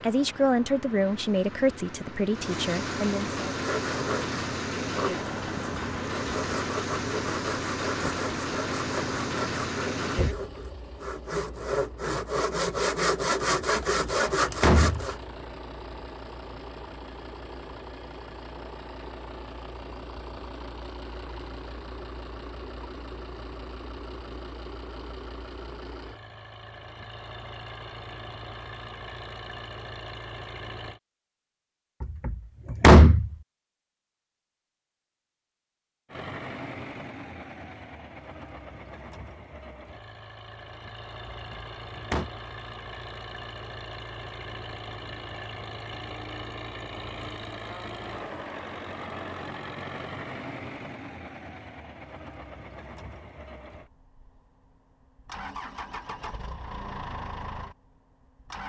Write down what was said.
As each girl entered the room, she made a curtsy to the pretty teacher and then said,